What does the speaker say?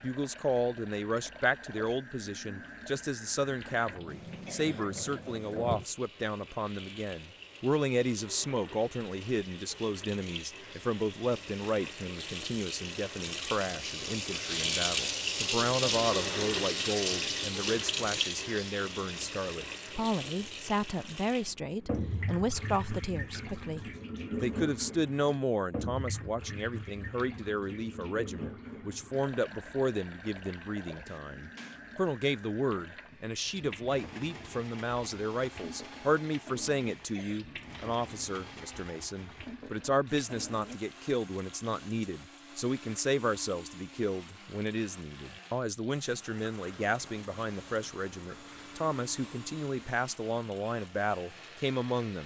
Bugles called, and they rushed back to their old position just as the Southern cavalry, sabers circling aloft, swept down upon them again. Whirling eddies of smoke alternately hid and disclosed enemies, and from both left and right came the continuous and deafening crash of infantry in battle. The brown of autumn glowed like gold, and the red splashes here and there burned scarlet. Polly sat up very straight and whisked off the tears quickly. They could have stood no more, and Thomas, watching everything, hurried to their relief a regiment, which formed up before them to give them breathing time. Colonel gave the word, and a sheet of light leaped from the mouths of their rifles. "Pardon me for saying it to you, an officer, Mr. Mason, but it's our business not to get killed when it's not needed, so we can save ourselves to be killed when it is needed." As the Winchester men lay gasping behind the fresh regiment, Thomas, who continually passed along the line of battle, came among them.